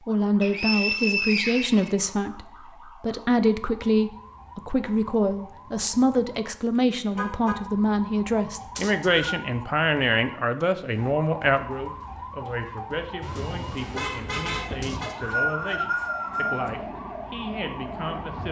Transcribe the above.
Orlando bowed his appreciation of this fact, but added quickly, a quick recoil, a smothered exclamation on the part of the man he addressed. Immigration and pioneering are thus a normal outgrowth of a progressive growing people in any stage of civilization. Like he had become a